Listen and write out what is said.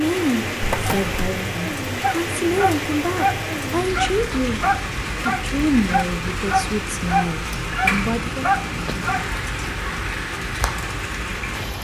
said Butterfly. "What's the matter? Come back. I'll entreat you." The tree moved with a sweet smile, and Butterfly